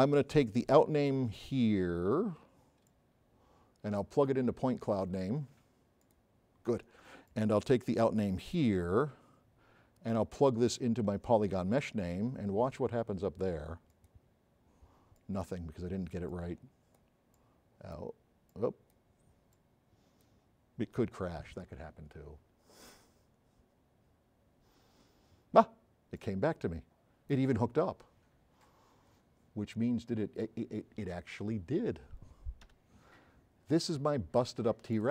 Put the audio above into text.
I'm going to take the out name here, and I'll plug it into point cloud name. Good. And I'll take the out name here, and I'll plug this into my polygon mesh name, and watch what happens up there. Nothing, because I didn't get it right. Oh. It could crash. That could happen too. Ah, it came back to me. It even hooked up, which means that it actually did. This is my busted up T-Rex.